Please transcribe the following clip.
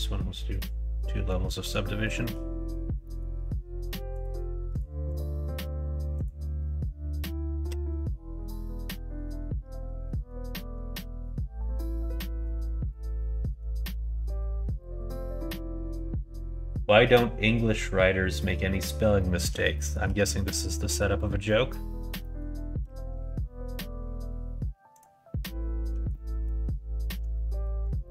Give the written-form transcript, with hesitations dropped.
This one wants to do 2 levels of subdivision. Why don't English writers make any spelling mistakes? I'm guessing this is the setup of a joke.